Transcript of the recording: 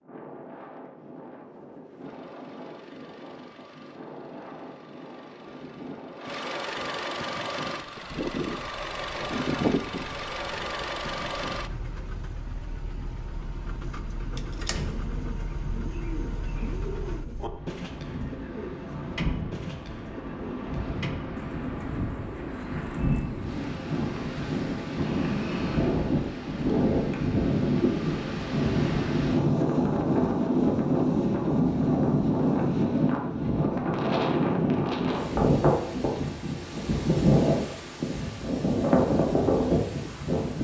(no speech)